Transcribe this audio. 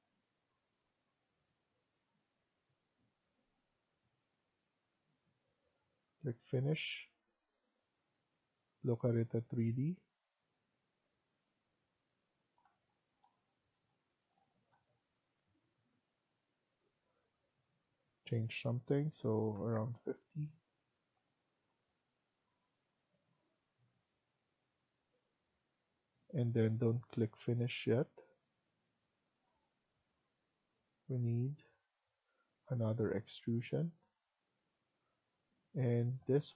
Click Finish. Locarita 3D. Change something, so around 50. And then don't click Finish yet. We need another extrusion. And this